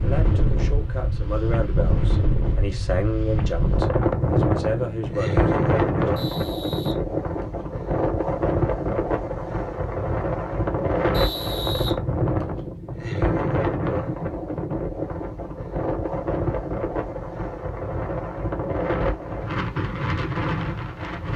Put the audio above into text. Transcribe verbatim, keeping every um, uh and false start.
The lad took a shortcut to mother roundabouts, and he sang and jumped, as whichever whose brother